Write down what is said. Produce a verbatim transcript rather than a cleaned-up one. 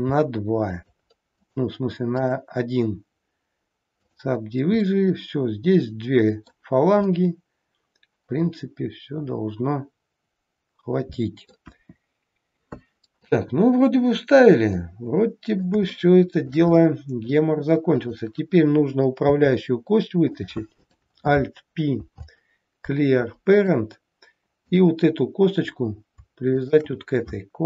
на два. Ну, в смысле, на один сабдивизии. Все, здесь две фаланги. В принципе, все должно хватить. Так, ну, вроде бы вставили. Вроде бы все это дело, гемор закончился. Теперь нужно управляющую кость вытащить. Alt-P, Clear Parent. И вот эту косточку привязать вот к этой.